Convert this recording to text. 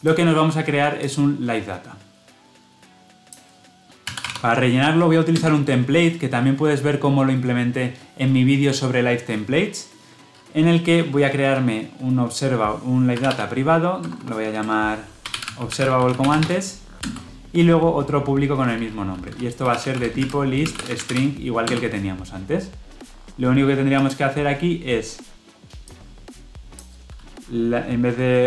Lo que nos vamos a crear es un live data. Para rellenarlo voy a utilizar un template que también puedes ver cómo lo implementé en mi vídeo sobre live templates, en el que voy a crearme un live data privado, lo voy a llamar observable como antes, y luego otro público con el mismo nombre. Y esto va a ser de tipo list string, igual que el que teníamos antes. Lo único que tendríamos que hacer aquí es, en vez de